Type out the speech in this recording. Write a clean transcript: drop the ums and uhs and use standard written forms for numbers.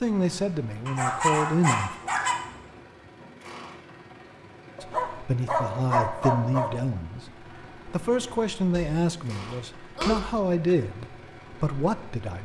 thing they said to me when I called in. Beneath the high, thin-leaved elms, the first question they asked me was not how I did, but what did I